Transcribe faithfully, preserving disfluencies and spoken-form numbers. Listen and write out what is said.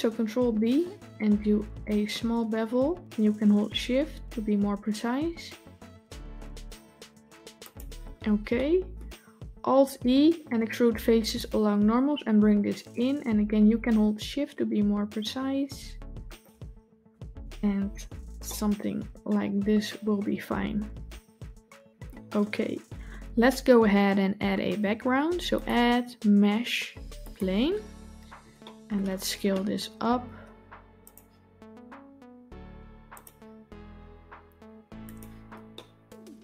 So control B and do a small bevel. You can hold shift to be more precise. Okay. Alt E and extrude faces along normals and bring this in. And again, you can hold shift to be more precise. And something like this will be fine. Okay, let's go ahead and add a background. So add mesh plane. And let's scale this up.